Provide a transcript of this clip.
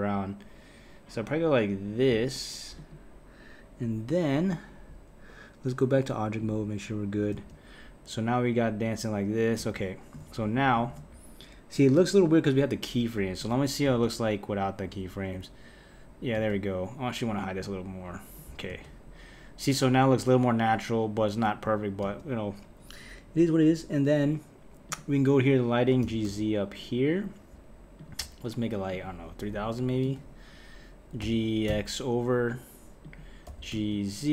around. So I'll probably go like this, and then let's go back to object mode, make sure we're good. So now we got dancing like this. Okay, so now see, it looks a little weird because we have the keyframes. So let me see how it looks like without the keyframes. Yeah, there we go. I actually want to hide this a little more. Okay, see, so now it looks a little more natural, but it's not perfect, but you know, it is what it is. And then we can go here to lighting, GZ up here. Let's make it like, I don't know, 3000 maybe. GX over GZ.